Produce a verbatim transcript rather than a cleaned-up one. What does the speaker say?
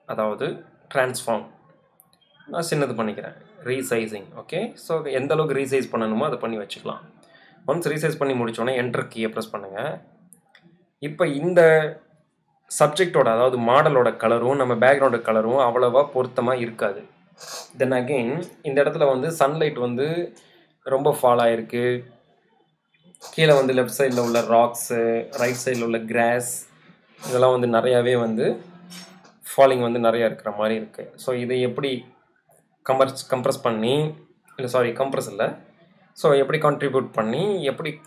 அதாவது ட்ரான்ஸ்ஃபார்ம் நான் சின்னது பண்ணிக்கிறேன், ரீசைசிங். ஓகே, ஸோ எந்த அளவுக்கு ரீசைஸ் பண்ணணுமோ அதை பண்ணி வச்சுக்கலாம். ஒன்ஸ் ரீசைஸ் பண்ணி முடித்தோடனே என்டர் கீயை ப்ரெஸ் பண்ணுங்கள். இப்போ இந்த சப்ஜெக்டோட அதாவது மாடலோட கலரும் நம்ம பேக்ரவுண்டு கலரும் அவ்வளோவா பொருத்தமாக இருக்காது. தென் அகெயின் இந்த இடத்துல வந்து சன்லைட் வந்து ரொம்ப ஃபால் ஆகிருக்கு. கீழே வந்து லெஃப்ட் சைடில் உள்ள ராக்ஸு, ரைட் சைடில் உள்ள கிராஸ், இதெல்லாம் வந்து நிறையாவே வந்து ஃபாலிங் வந்து நிறையா இருக்கிற மாதிரி இருக்குது. ஸோ இதை எப்படி கம்பர்ஸ் கம்ப்ரெஸ் பண்ணி இல்லை சாரி கம்ப்ரெஸ் இல்லை ஸோ எப்படி கான்ட்ரிபியூட் பண்ணி எப்படி